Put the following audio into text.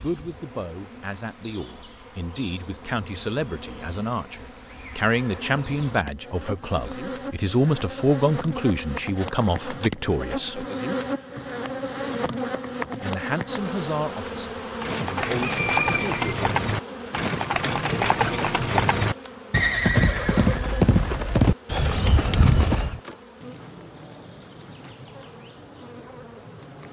Good with the bow as at the oar, indeed with county celebrity as an archer, carrying the champion badge of her club, it is almost a foregone conclusion she will come off victorious. And the handsome hussar officer